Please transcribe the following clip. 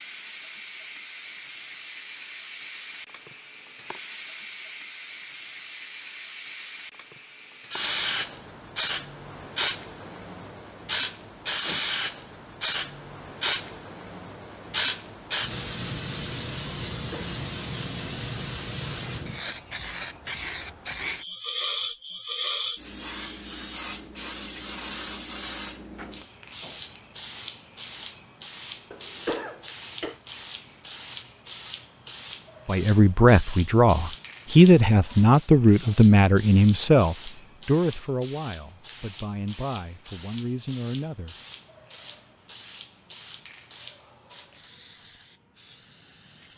By every breath we draw. He that hath not the root of the matter in himself dureth for a while, but by and by, for one reason or another,